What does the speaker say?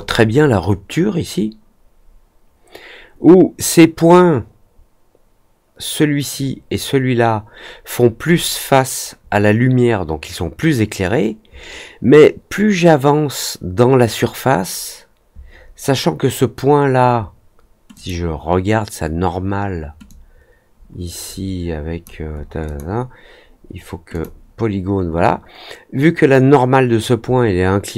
très bien la rupture ici, où ces points, celui-ci et celui-là, font plus face à la lumière, donc ils sont plus éclairés, mais plus j'avance dans la surface, sachant que ce point-là, si je regarde sa normale, ici avec... il faut que polygone, voilà, vu que la normale de ce point elle est inclinée